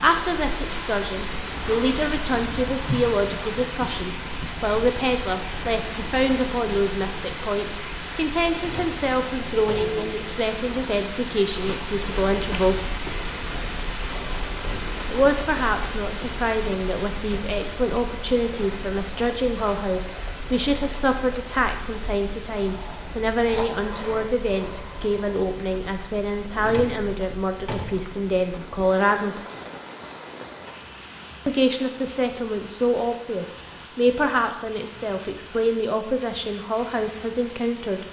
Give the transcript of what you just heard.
After this excursion, the leader returned to the theological discussions, while the pedlar, left profound upon those mystic points, contented himself with groaning and expressing his edification at suitable intervals. It was perhaps not surprising that with these excellent opportunities for misjudging Hull House, we should have suffered attack from time to time, whenever any untoward event gave an opening, as when an Italian immigrant murdered a priest in Denver, Colorado. The obligation of the settlement, so obvious, may perhaps in itself explain the opposition Hull House has encountered